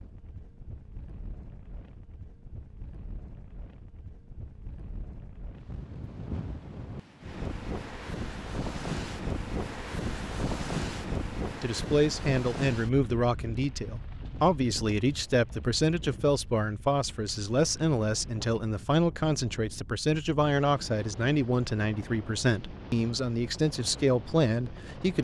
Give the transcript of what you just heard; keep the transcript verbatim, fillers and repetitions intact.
To displace, handle, and remove the rock in detail. Obviously, at each step, the percentage of feldspar and phosphorus is less and less until in the final concentrates the percentage of iron oxide is ninety-one to ninety-three percent. On the extensive scale plan, you could